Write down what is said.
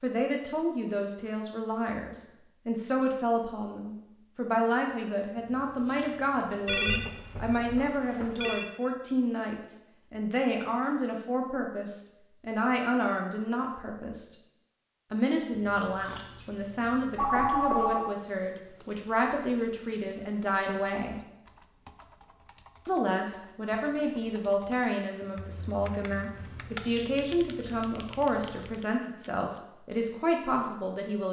For they that told you those tales were liars, and so it fell upon them. For by likelihood, had not the might of God been with me, I might never have endured 14 nights, and they armed and afore-purposed, and I unarmed and not purposed. A minute had not elapsed, when the sound of the cracking of a whip was heard, which rapidly retreated and died away. Nevertheless, whatever may be the Voltairianism of the small gamin, if the occasion to become a chorister presents itself, it is quite possible that he will